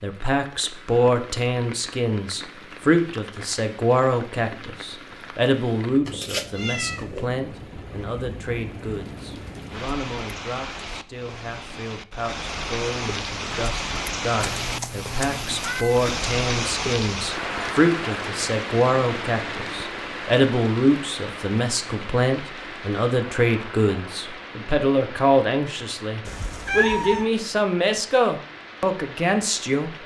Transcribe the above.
Their packs bore tanned skins, fruit of the saguaro cactus, edible roots of the mescal plant, and other trade goods. Geronimo dropped the still half-filled pouch full into the dusty sky. Their packs bore tanned skins, fruit of the saguaro cactus, edible roots of the mescal plant, and other trade goods. The peddler called anxiously, "Will you give me some mescal?" "Spoke against you."